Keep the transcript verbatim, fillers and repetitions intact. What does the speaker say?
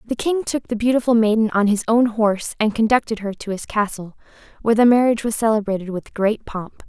The king took the beautiful maiden on his own horse and conducted her to his castle, where the marriage was celebrated with great pomp.